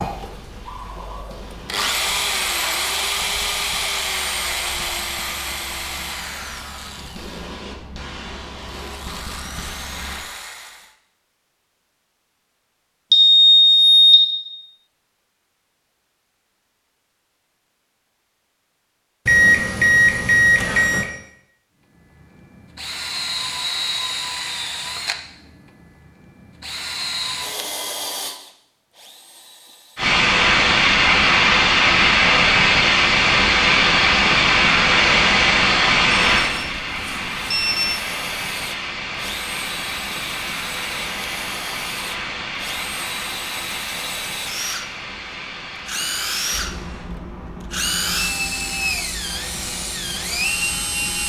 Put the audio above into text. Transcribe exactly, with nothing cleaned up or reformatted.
(no speech)